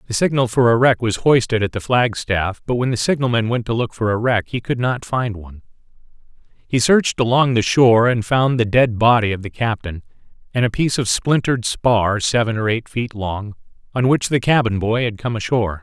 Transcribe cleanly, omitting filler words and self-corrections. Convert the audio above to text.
The signal for a wreck was hoisted at the flagstaff, but when the signalman went to look for a wreck, he could not find one. He searched along the shore and found the dead body of the captain and a piece of splintered spar 7 or 8 feet long, on which the cabin boy had come ashore.